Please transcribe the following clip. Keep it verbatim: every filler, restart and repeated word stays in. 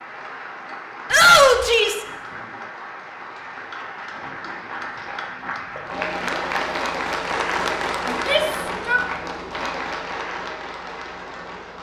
Oh, jeez!